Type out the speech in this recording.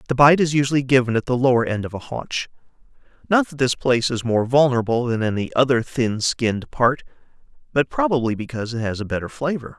The bite is usually given at the lower end of a haunch. Not that this place is more vulnerable than any other thin-skinned part, but probably because it has a better flavor.